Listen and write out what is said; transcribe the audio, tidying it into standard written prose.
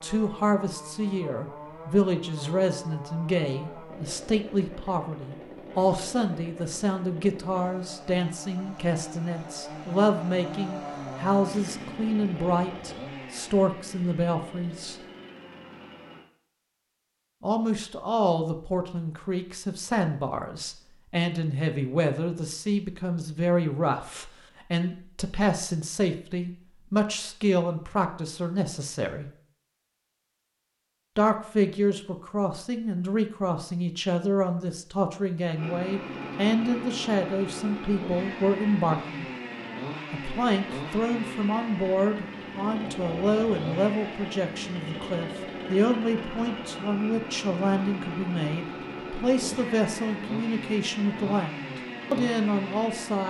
2 harvests a year, villages resonant and gay, a stately poverty. All Sunday the sound of guitars, dancing, castanets, love-making, houses clean and bright, storks in the belfries. Almost all the Portland creeks have sandbars, and in heavy weather the sea becomes very rough, and to pass in safety, much skill and practice are necessary. Dark figures were crossing and recrossing each other on this tottering gangway, and in the shadow some people were embarking. A plank thrown from on board onto a low and level projection of the cliff, the only point on which a landing could be made, placed the vessel in communication with the land. In on all sides